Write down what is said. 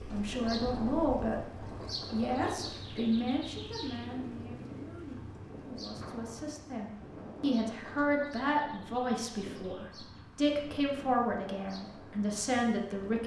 I'm sure I don't know, but yes, they mentioned the man who was to assist them. He had heard that voice before. Dick came forward again and descended the rickety